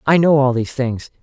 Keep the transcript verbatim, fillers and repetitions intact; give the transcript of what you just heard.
I know all these things,